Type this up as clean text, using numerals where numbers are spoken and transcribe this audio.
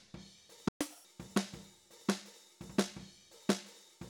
(no speech)